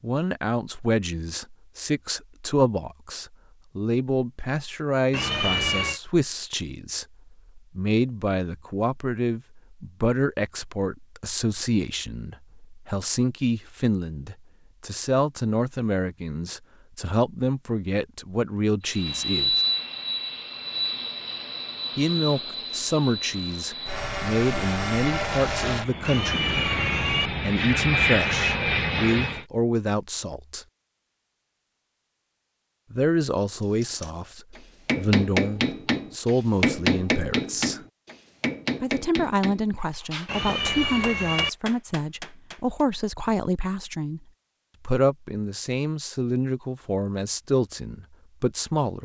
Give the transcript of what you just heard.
1 ounce wedges, 6 to a box, labeled pasteurized processed Swiss cheese, made by the Cooperative Butter Export Association, Helsinki, Finland, to sell to North Americans to help them forget what real cheese is. In-milk summer cheese, made in many parts of the country and eaten fresh, with or without salt. There is also a soft Vendôme, sold mostly in Paris. By the timber island in question, about 200 yards from its edge, a horse is quietly pasturing. Put up in the same cylindrical form as Stilton, but smaller.